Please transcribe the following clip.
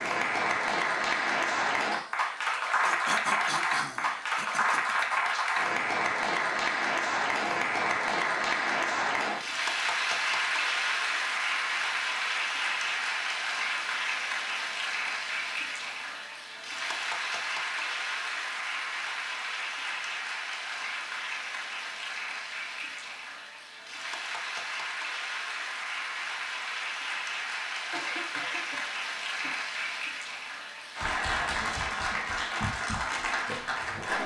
(no speech)